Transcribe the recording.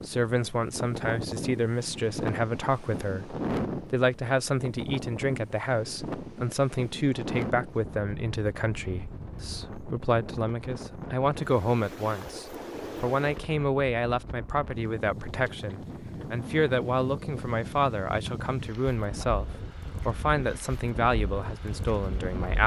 Servants want sometimes to see their mistress and have a talk with her. They like to have something to eat and drink at the house, and something too to take back with them into the country. Replied Telemachus, I want to go home at once. For when I came away I left my property without protection, and fear that while looking for my father I shall come to ruin myself, or find that something valuable has been stolen during my absence.